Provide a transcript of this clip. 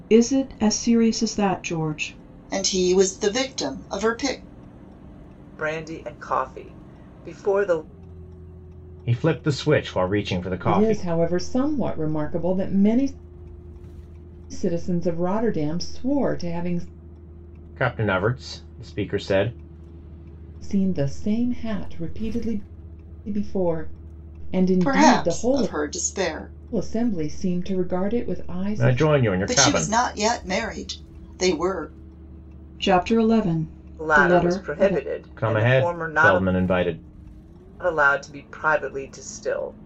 Is it as serious as that, George? And he was the victim of her pick. Brandy and coffee. Before the... He flipped the switch while reaching for the coffee. It is, however, somewhat remarkable that many citizens of Rotterdam swore to having... Captain Everts, the speaker said, seen the same hat repeatedly before, and indeed perhaps the whole of her despair. Assembly seemed to regard it with eyes... I join you in your cabin. But she was not yet married. They were. Chapter 11. The latter was prohibited. Come ahead, Feldman invited. Not allowed to be privately distilled.